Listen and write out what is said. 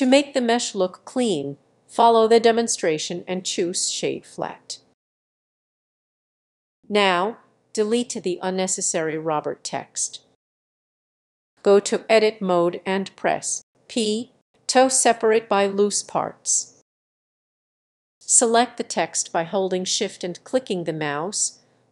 To make the mesh look clean, follow the demonstration and choose Shade Flat. Now, delete the unnecessary Robert text. Go to Edit Mode and press P to separate by loose parts. Select the text by holding Shift and clicking the mouse,